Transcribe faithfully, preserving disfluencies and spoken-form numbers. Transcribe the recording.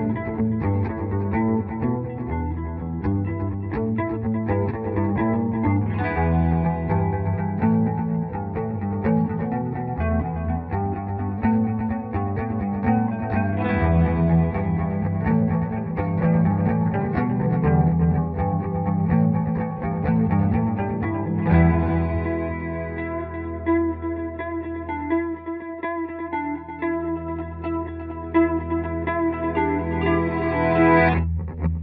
(no speech)